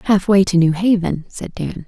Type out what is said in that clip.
"Halfway to New Haven," said Dan.